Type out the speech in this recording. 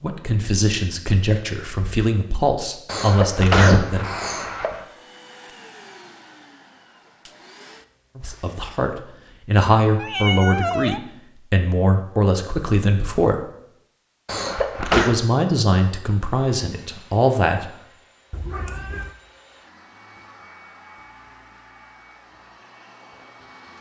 What can physicians conjecture from feeling the pulse, unless they know that of the heart in a higher or lower degree, and more or less quickly than before? It was my design to comprise in it all that